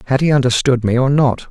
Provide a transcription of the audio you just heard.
Had he understood me or not?